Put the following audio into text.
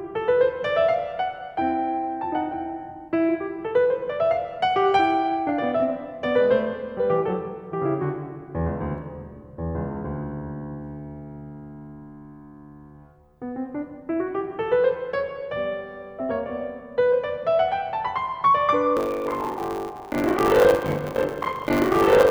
(no speech)